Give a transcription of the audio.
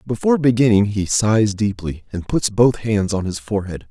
Before beginning, he sighs deeply and puts both hands on his forehead.